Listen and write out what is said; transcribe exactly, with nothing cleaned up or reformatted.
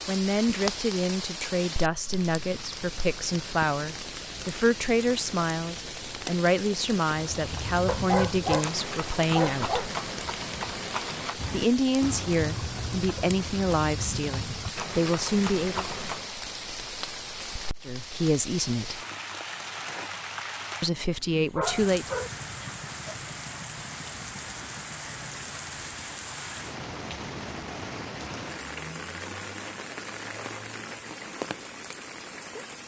When men drifted in to trade dust and nuggets for picks and flour, the fur trader smiled and rightly surmised that the California diggings were playing out. The Indians here can beat anything alive stealing. They will soon be able to after he has eaten it. The fifty-eight were too late.